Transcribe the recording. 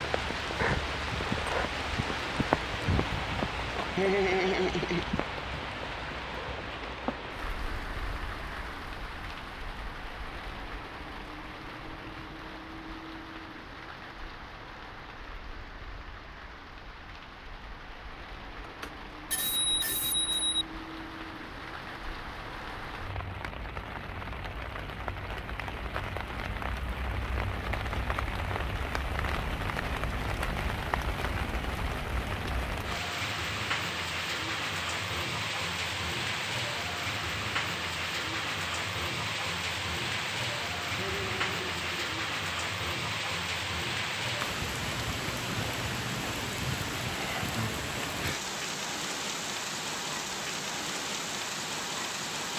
(no speech)